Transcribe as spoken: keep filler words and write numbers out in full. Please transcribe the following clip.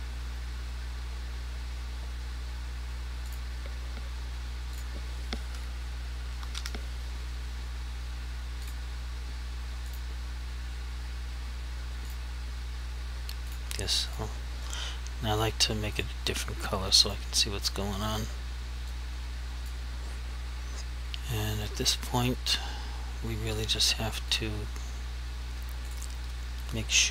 Yes. Oh. Now I like to make it a different color so I can see what's going on. And at this point, we really just have to make sure